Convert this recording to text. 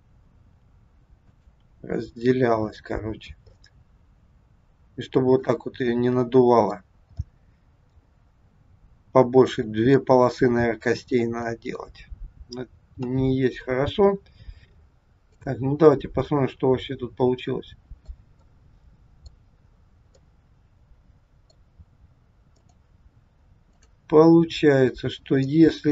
разделялась, короче. И чтобы вот так вот ее не надувало. Побольше 2 полосы, наверное, костей надо делать. Но это не есть хорошо. Так, ну давайте посмотрим, что вообще тут получилось. Получается, что если